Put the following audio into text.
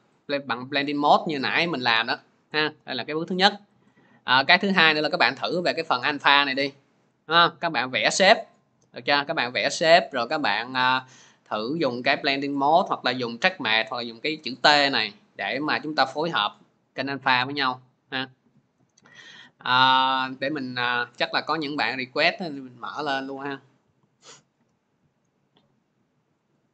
bằng blending mode như nãy mình làm đó ha. Đây là cái bước thứ nhất. Cái thứ hai nữa là các bạn thử về cái phần alpha này đi, đúng không? Các bạn vẽ shape, được chưa? Các bạn vẽ shape rồi các bạn thử dùng cái blending mode hoặc là dùng track matte hoặc là dùng cái chữ T này để mà chúng ta phối hợp kênh alpha với nhau ha. Để mình chắc là có những bạn request mình mở lên luôn ha.